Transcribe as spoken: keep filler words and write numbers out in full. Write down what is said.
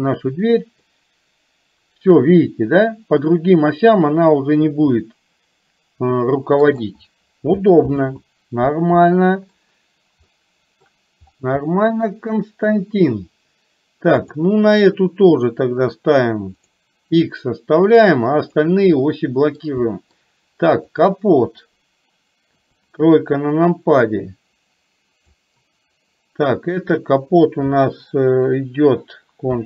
нашу дверь. Все, видите, да? По другим осям она уже не будет э, руководить. Удобно. Нормально. Нормально, Константин. Так, ну на эту тоже тогда ставим X, оставляем, а остальные оси блокируем. Так, капот. Тройка на нампаде. Так, это капот у нас э, идет